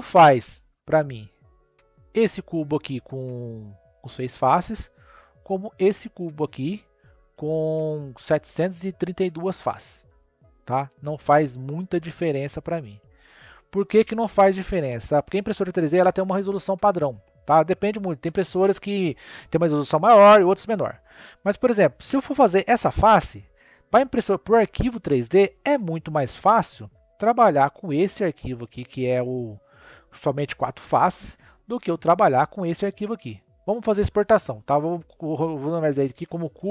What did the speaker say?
faz para mim esse cubo aqui com 6 faces, como esse cubo aqui com 732 faces, tá? Não faz muita diferença para mim. Por que que não faz diferença? Porque a impressora 3D ela tem uma resolução padrão, tá? Depende muito. Tem impressoras que tem uma resolução maior e outras menor. Mas, por exemplo, se eu for fazer essa face, para impressora por arquivo 3D é muito mais fácil trabalhar com esse arquivo aqui, que é o somente 4 faces, do que eu trabalhar com esse arquivo aqui. Vamos fazer exportação, tá? Vou nomear aqui como cubo.